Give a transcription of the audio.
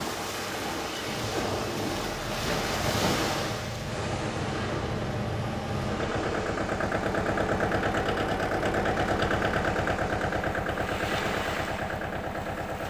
(no speech)